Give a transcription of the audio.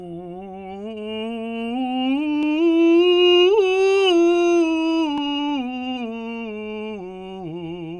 (no speech)